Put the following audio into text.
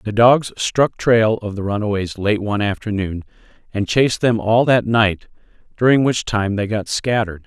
The dogs struck trail of the runaways late one afternoon and chased them all that night, during which time they got scattered.